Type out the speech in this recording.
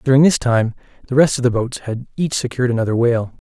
During this time, the rest of the boats had each secured another whale.